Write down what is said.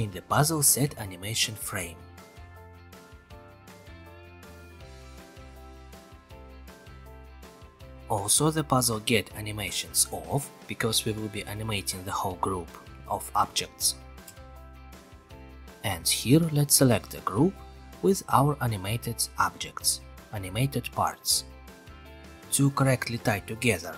in the puzzle set animation frame. Also, the puzzle get animations off, because we will be animating the whole group of objects. And here let's select a group with our animated objects, animated parts. To correctly tie together